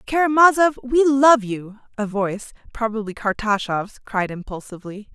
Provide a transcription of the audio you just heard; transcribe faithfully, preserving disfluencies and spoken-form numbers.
Karamazov, we love you, a voice, probably Kartashov's, cried impulsively.